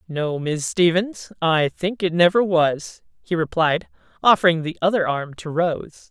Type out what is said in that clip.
"No, Ms. Stevens, I think it never was," he replied, offering the other arm to Rose.